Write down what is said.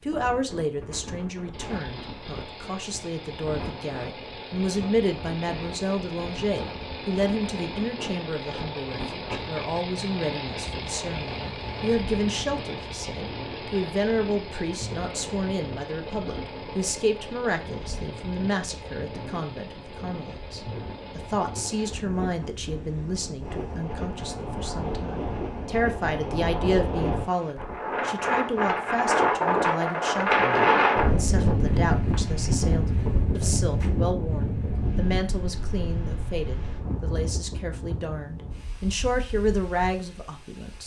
2 hours later, the stranger returned, knocked cautiously at the door of the garret, and was admitted by Mademoiselle de Langeais, who led him to the inner chamber of the humble refuge, where all was in readiness for the ceremony. "You have given shelter," he said, "to a venerable priest not sworn in by the Republic, who escaped miraculously from the massacre at the convent of the Carmelites." A thought seized her mind that she had been listening to it unconsciously for some time. Terrified at the idea of being followed, she tried to walk faster to her delighted shopwoman, and settled the doubt which thus assailed her. Of silk, well worn, the mantle was clean though faded, the laces carefully darned. In short, here were the rags of opulence.